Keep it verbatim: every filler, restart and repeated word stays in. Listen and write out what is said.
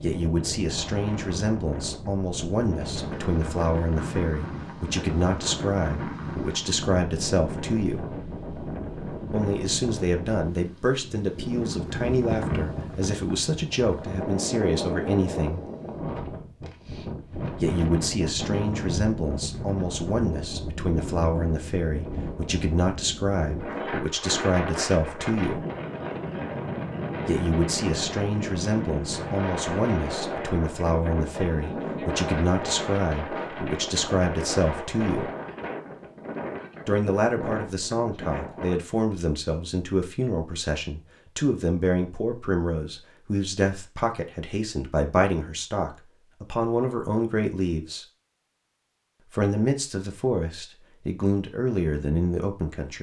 Yet you would see a strange resemblance, almost oneness, between the flower and the fairy, which you could not describe, but which described itself to you. Only as soon as they have done, they burst into peals of tiny laughter, as if it was such a joke to have been serious over anything. Yet you would see a strange resemblance, almost oneness, between the flower and the fairy, which you could not describe, but which described itself to you. Yet you would see a strange resemblance, almost oneness, between the flower and the fairy, which you could not describe, but which described itself to you. During the latter part of the song talk, they had formed themselves into a funeral procession, two of them bearing poor Primrose, whose death Pocket had hastened by biting her stalk, upon one of her own great leaves. For in the midst of the forest it gloomed earlier than in the open country.